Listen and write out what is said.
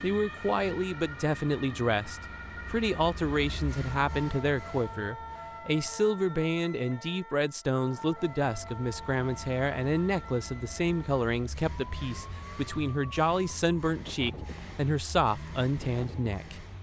They were quietly but definitely dressed. Pretty alterations had happened to their coiffure. A silver band and deep red stones lit the dusk of Miss Grammont's hair, and a necklace of the same colorings kept the peace between her jolly sunburnt cheek and her soft untanned neck.